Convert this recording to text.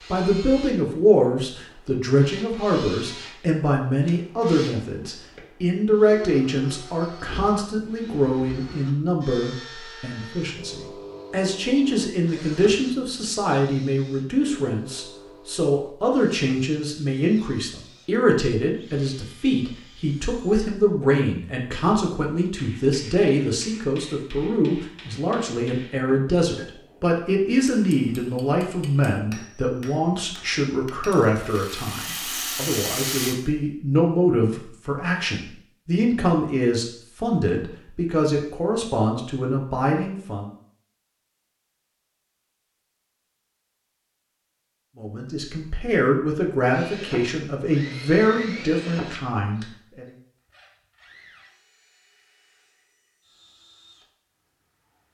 by the building of wharves, the dredging of harbors, and by many other methods, indirect agents are constantly growing in number and efficiency. As changes in the conditions of society may reduce rents, so other changes may increase them. Irritated at his defeat, he took with him the rain, and consequently to this day the seacoast of Peru is largely an arid desert. But it is a need in the life of men that wants should recur after a time. Otherwise, there would be no motive for action. The income is funded because it corresponds to an abiding fund. Moment is compared with a gratification of a very different kind.